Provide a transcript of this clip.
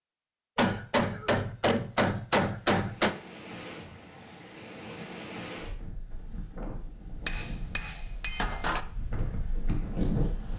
(no speech)